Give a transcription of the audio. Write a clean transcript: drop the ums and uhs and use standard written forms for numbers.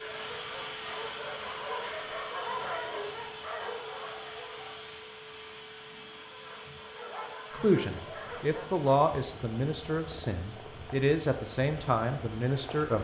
Conclusion. If the law is the minister of sin, it is at the same time the minister of